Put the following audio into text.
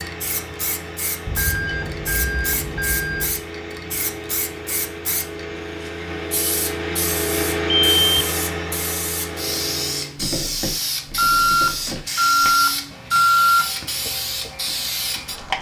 (no speech)